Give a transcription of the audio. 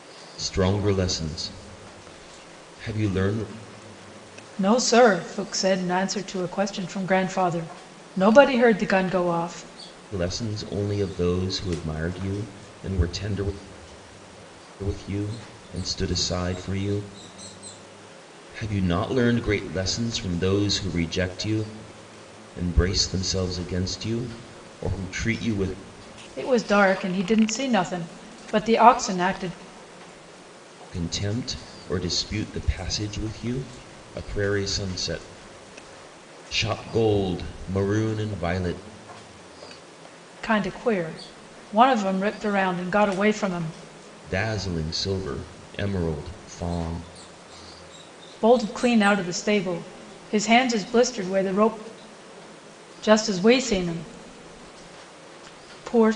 Stronger lessons. Have you learned? No, sir, Fuchs said in answer to a question from Grandfather. Nobody heard the gun go off. Lessons only of those who admired you and were tender with you and stood aside for you? Have you not learned great lessons from those who reject you, embrace themselves against you, or who treat you with... It was dark and he didn't see nothing, but the oxen acted contempt or dispute the passage with you? A prairie sunset, shot gold, maroon and violet. Kinda queer. One of them ripped around and got away from him. Dazzling silver, emerald, fawn. Bolted clean out of the stable. His hands is blistered where the rope, just as we seen him. Poor